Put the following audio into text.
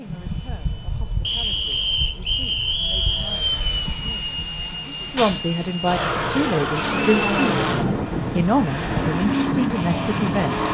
Romsey had invited the two ladies to drink tea with him in honour of an interesting domestic event